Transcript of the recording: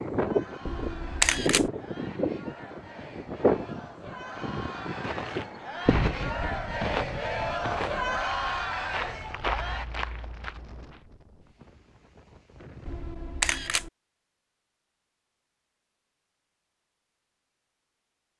(no speech)